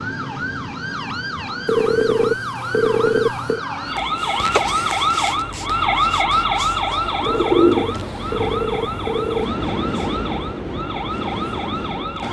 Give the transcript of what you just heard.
(no speech)